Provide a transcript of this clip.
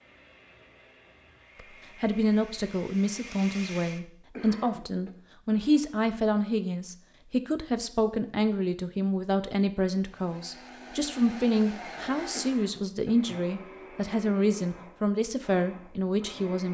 had been an obstacle in Mr. Thornton's way, and often, when his eye fell on Higgins, he could have spoken angrily to him without any present cause, just from feeling how serious was the injury that had arisen from this affair in which he was